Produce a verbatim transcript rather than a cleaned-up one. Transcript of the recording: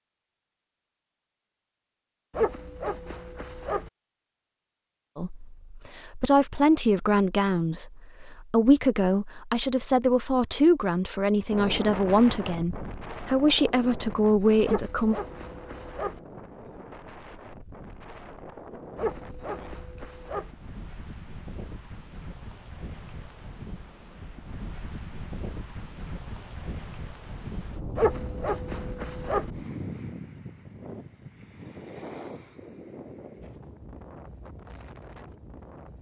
But I've plenty of grand gowns. A week ago I should have said they were far too grand for anything I should ever want again. How was she ever to go away into comfort?